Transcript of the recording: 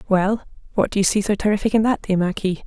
Well, what do you see so terrific in that, dear Marquis?